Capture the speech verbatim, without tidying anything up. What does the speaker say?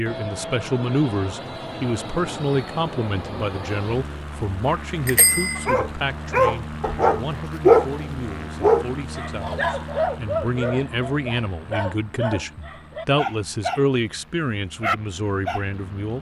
In the special maneuvers, he was personally complimented by the general for marching his troops with a pack train of one hundred forty mules in forty-six hours and bringing in every animal in good condition. Doubtless his early experience with the Missouri brand of mule